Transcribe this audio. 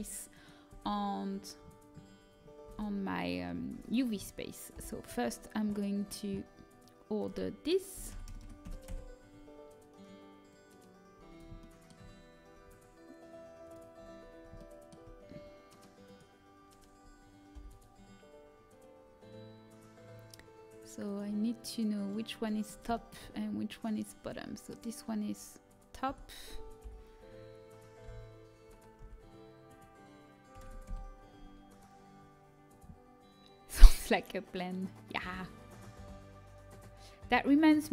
on my UV space. So first I'm going to order this. So I need to know which one is top and which one is bottom. So this one is top. Sounds like a plan. Yeah. That reminds me.